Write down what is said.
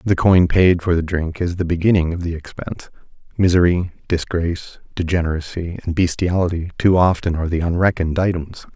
The coin paid for the drink is the beginning of the expense. Misery, disgrace, degeneracy, and bestiality too often are the unreckoned items.